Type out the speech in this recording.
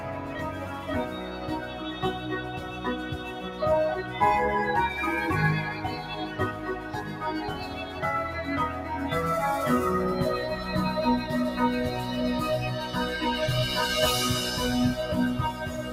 (no speech)